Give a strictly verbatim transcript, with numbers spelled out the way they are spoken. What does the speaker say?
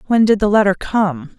When did the letter come?